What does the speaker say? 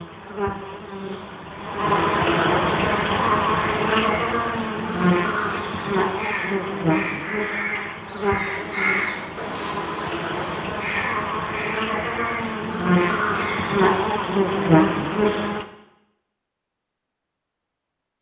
(no speech)